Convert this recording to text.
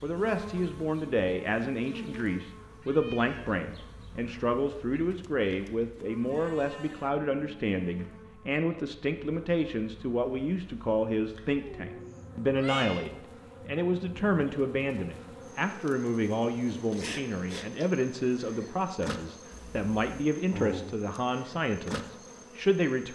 For the rest, he is born today, as in ancient Greece, with a blank brain, and struggles through to his grave with a more or less beclouded understanding, and with distinct limitations to what we used to call his think tank, been annihilated, and it was determined to abandon it, after removing all usable machinery and evidences of the processes that might be of interest to the Han scientists, should they return